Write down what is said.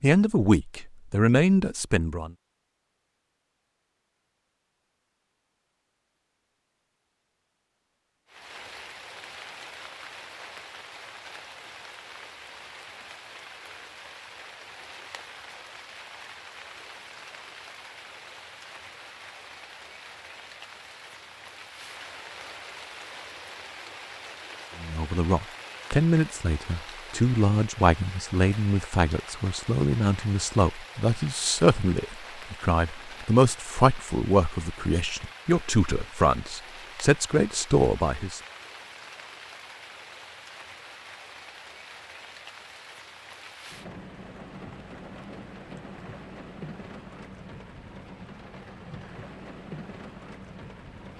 the end of a week, they remained at Spinbronn. Over the rock. 10 minutes later, 2 large wagons laden with faggots were slowly mounting the slope. "That is certainly," he cried, "the most frightful work of the creation. Your tutor, Franz, sets great store by his..."